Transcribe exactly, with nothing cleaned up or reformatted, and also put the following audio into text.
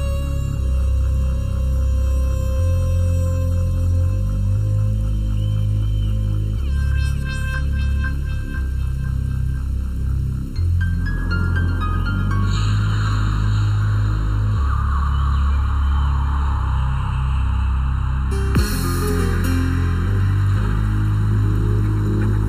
(no speech)